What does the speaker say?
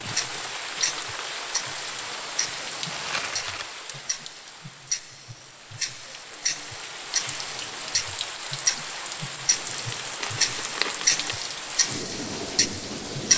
(no speech)